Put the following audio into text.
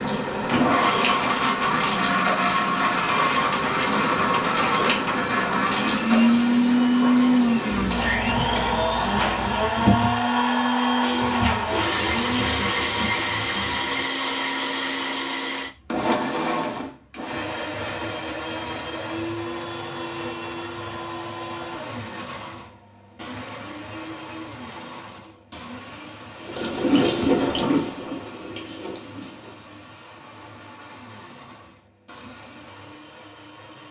(no speech)